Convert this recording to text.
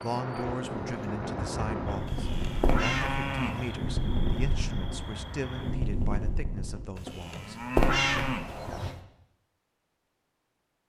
Long doors were driven into the side walls. Along the 15 meters, the instruments were still impeded by the thickness of those walls.